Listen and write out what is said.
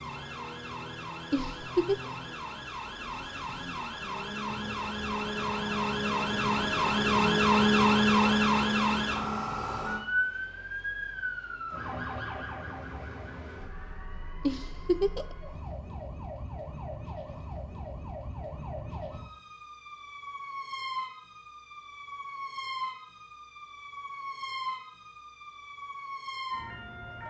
(no speech)